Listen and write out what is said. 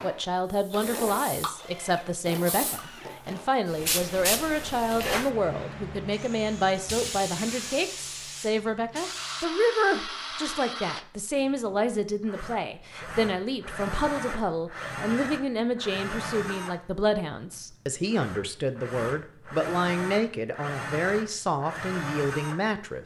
What child had wonderful eyes, except the same Rebecca? And finally, was there ever a child in the world who could make a man buy soap by the 100 cakes? Save Rebecca? The river! Just like that, the same as Eliza did in the play. Then I leaped from puddle to puddle, and Living and Emma Jane pursued me like the bloodhounds. As he understood the word, but lying naked on a very soft and yielding mattress.